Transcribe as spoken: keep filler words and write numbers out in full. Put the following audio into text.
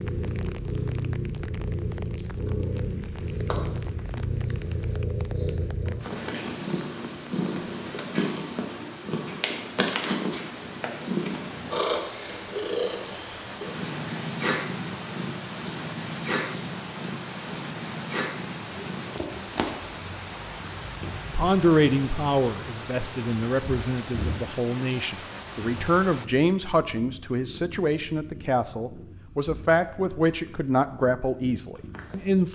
Ponderating power is vested in the representatives of the whole nation. The return of James Hutchings to his situation at the castle was a fact with which it could not grapple easily. In